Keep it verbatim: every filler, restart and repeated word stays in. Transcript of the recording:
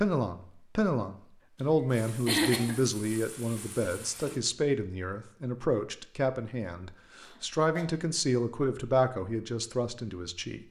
Penelon, Penelon. An old man who was digging busily at one of the beds stuck his spade in the earth and approached, cap in hand, striving to conceal a quid of tobacco he had just thrust into his cheek.